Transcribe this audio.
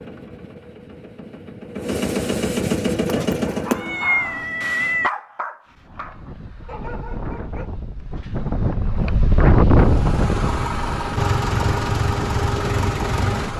(no speech)